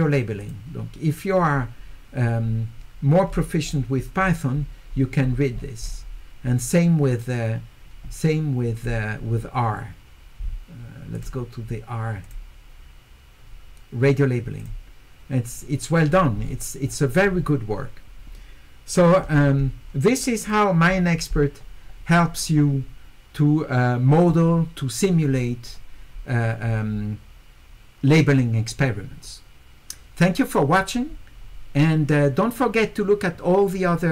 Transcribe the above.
labeling. If you are more proficient with Python, you can read this, and same with R. Let's go to the R radio labeling. It's well done. It's a very good work. So this is how MineXpert helps you to model, to simulate labeling experiments. Thank you for watching, and don't forget to look at all the other